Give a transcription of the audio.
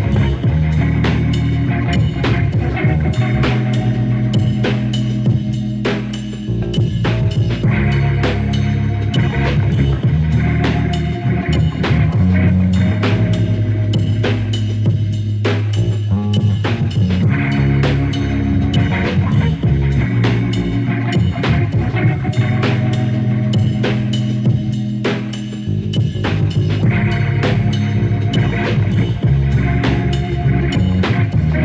(no speech)